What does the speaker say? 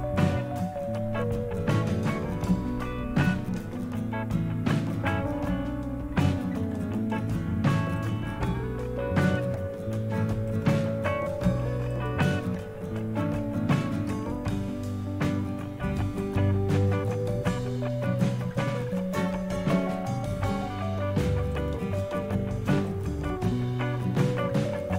(no speech)